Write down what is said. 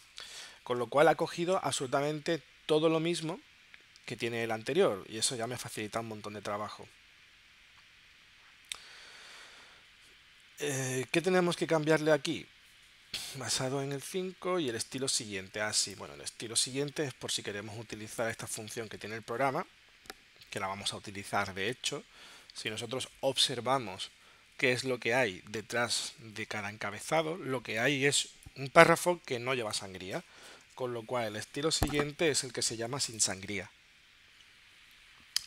Con lo cual ha cogido absolutamente todo lo mismo que tiene el anterior, y eso ya me facilita un montón de trabajo. ¿Qué tenemos que cambiarle aquí? Basado en el 5 y el estilo siguiente. Bueno, el estilo siguiente es por si queremos utilizar esta función que tiene el programa, que la vamos a utilizar de hecho. Si nosotros observamos qué es lo que hay detrás de cada encabezado, lo que hay es un párrafo que no lleva sangría, con lo cual el estilo siguiente es el que se llama sin sangría.